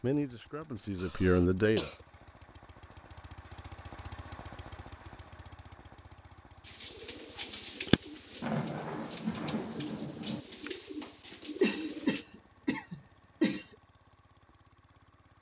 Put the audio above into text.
Many discrepancies appear in the data.